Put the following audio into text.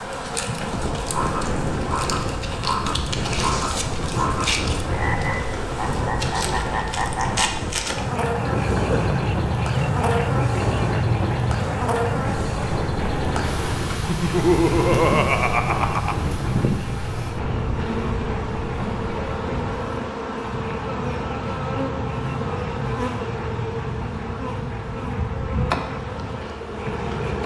(no speech)